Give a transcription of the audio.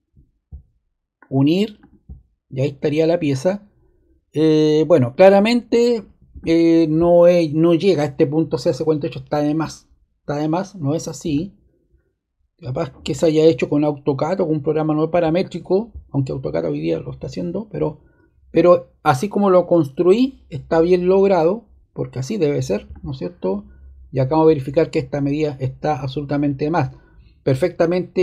unir, y ahí estaría la pieza. Bueno, claramente no llega a este punto CAC48, está de más, no es así. Capaz que se haya hecho con AutoCAD o con un programa no paramétrico, aunque AutoCAD hoy día lo está haciendo, pero así como lo construí, está bien logrado, porque así debe ser, ¿no es cierto? Y acabo de verificar que esta medida está absolutamente de más. Perfectamente